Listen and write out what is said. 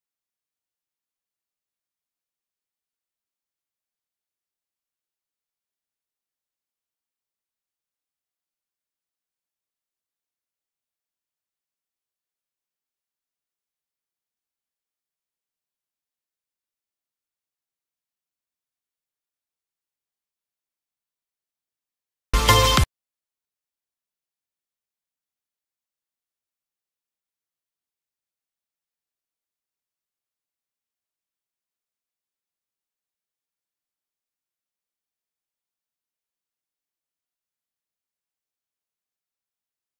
(no speech)